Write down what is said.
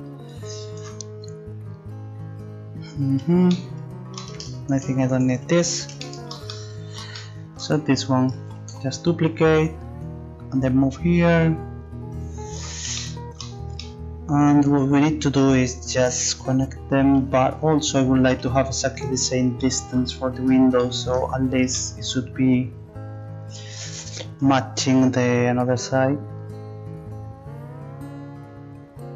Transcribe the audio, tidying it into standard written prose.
I think I don't need this, so this one just duplicate and then move here. And what we need to do is just connect them, but also I would like to have exactly the same distance for the windows, so at least it should be matching the another side.